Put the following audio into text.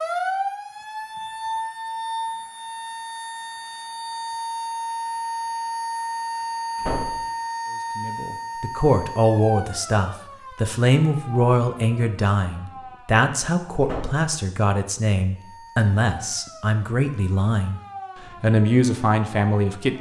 The court all wore the stuff, the flame of royal anger dying. That's how court plaster got its name, unless I'm greatly lying. And amuse a fine family of kittens.